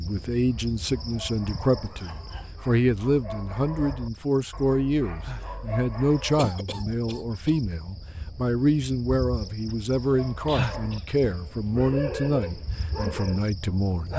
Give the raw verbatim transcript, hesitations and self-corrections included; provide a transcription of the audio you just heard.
with age and sickness and decrepitude, for he had lived an hundred and fourscore years, and had no child, male or female, by reason whereof he was ever in cark and care from morning to night, and from night to morn.